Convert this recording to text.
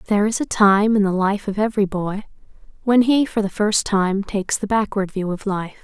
There is a time in the life of every boy when he, for the first time, takes the backward view of life.